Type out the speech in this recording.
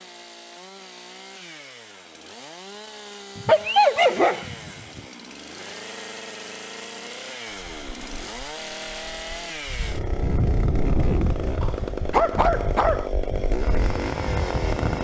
(no speech)